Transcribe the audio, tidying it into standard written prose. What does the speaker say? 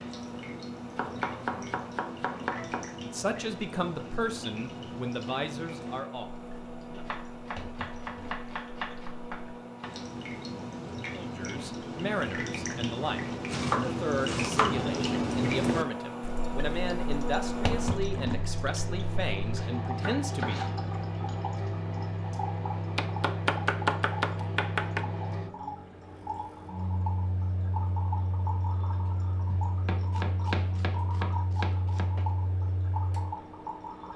Such as become the person when the visors are off. Soldiers, mariners, and the like. The third, simulation, in the affirmative. When a man industriously and expressly feigns and pretends to be.